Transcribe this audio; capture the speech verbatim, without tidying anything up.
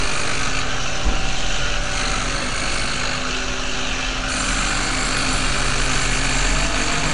(no speech)